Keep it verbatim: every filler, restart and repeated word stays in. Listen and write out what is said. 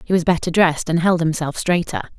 He was better dressed and held himself straighter.